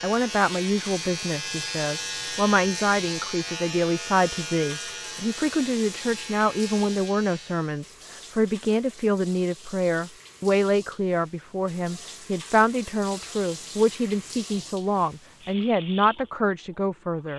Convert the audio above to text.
I went about my usual business, he says, while my anxiety increased as I daily sighed to thee. He frequented the church now even when there were no sermons, for he began to feel the need of prayer. The way lay clear before him. He had found the eternal truth, for which he had been seeking so long, and he had not the courage to go further.